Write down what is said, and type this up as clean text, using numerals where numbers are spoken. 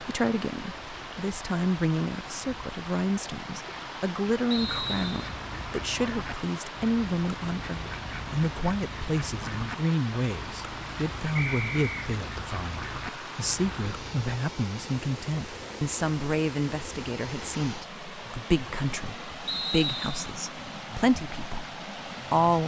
He tried again, this time bringing a circlet of rhinestones, a glittering crown that should have pleased any woman on earth. In the quiet places and green ways, he had found what he had failed to find, the secret of happiness and content. And some brave investigator had seen it. The big country, big houses, plenty people, all